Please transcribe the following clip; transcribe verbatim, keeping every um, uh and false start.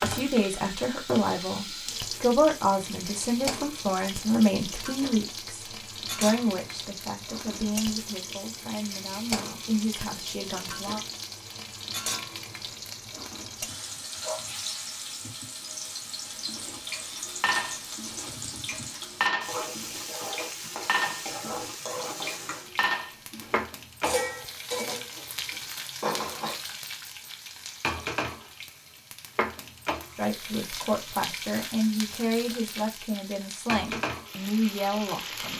A few days after her arrival, Gilbert Osmond descended from Florence and remained three weeks, during which the fact of her being with his old friend Madame Mao, in whose house she had gone to walk, striped with court plaster, and he carried his left hand in a sling, a new yellow lock from